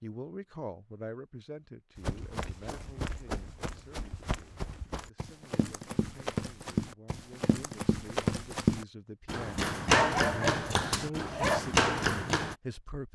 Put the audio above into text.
You will recall when I represented to you as the medical opinion concerning the simile of unpaid fingers wandering aimlessly over the keys of the piano. So insignificant his purpose.